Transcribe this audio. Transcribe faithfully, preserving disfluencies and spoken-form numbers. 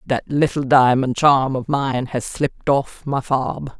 That little diamond charm of mine has slipped off my fob.